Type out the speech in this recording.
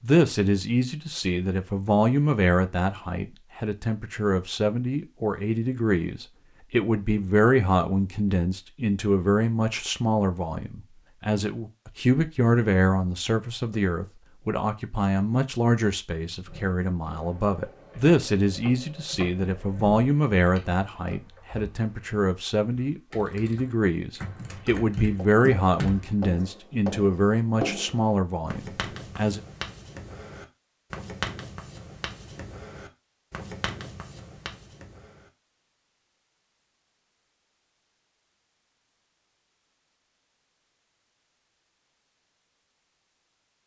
this, it is easy to see that if a volume of air at that height had a temperature of 70 or 80 degrees, it would be very hot when condensed into a very much smaller volume, as a cubic yard of air on the surface of the Earth would occupy a much larger space if carried a mile above it. This, it is easy to see that if a volume of air at that height had a temperature of 70 or 80 degrees, it would be very hot when condensed into a very much smaller volume, as